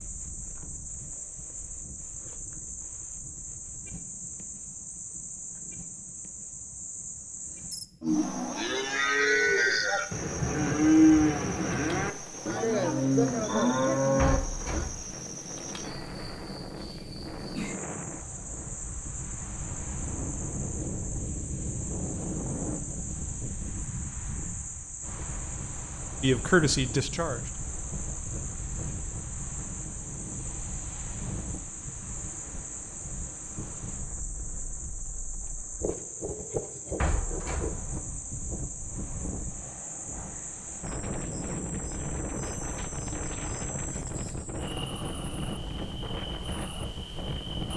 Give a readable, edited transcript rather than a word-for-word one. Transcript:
Be of courtesy discharged.